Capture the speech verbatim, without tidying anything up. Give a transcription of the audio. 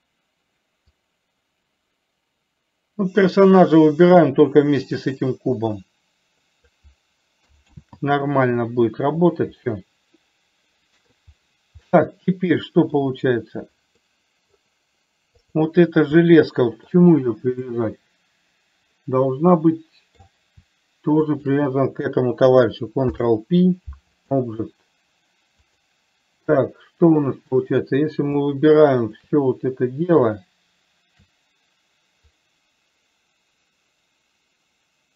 Ну, персонажа убираем только вместе с этим кубом. Нормально будет работать все. Так, теперь что получается? Вот эта железка, к чему ее привязать? Должна быть тоже привязан к этому товарищу. контрол-P, Object. Так, что у нас получается? Если мы выбираем все вот это дело,